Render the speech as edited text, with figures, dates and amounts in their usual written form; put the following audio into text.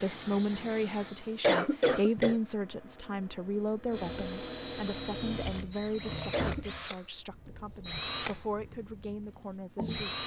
This momentary hesitation gave the insurgents time to reload their weapons, and a second and very destructive discharge struck the company before it could regain the corner of the street